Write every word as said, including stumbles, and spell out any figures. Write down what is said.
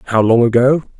How long ago?